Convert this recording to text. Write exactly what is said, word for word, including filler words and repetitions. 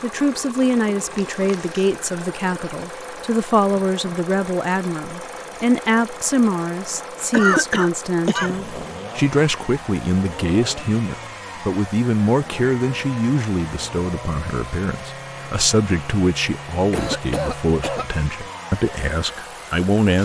The troops of Leonidas betrayed the gates of the capital to the followers of the rebel admiral, and Apsimaris seized Constantinople. She dressed quickly in the gayest humor, but with even more care than she usually bestowed upon her appearance, a subject to which she always gave the fullest attention. I have to ask, I won't answer.